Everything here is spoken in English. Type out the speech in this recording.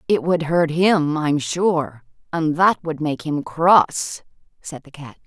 "It would hurt him, I'm sure, and that would make him cross," said the cat.